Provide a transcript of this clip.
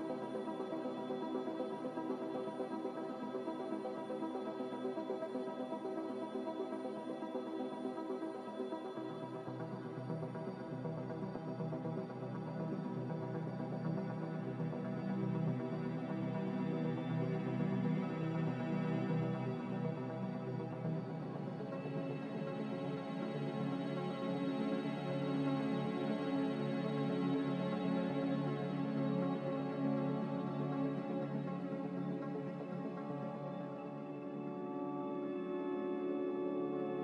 (no speech)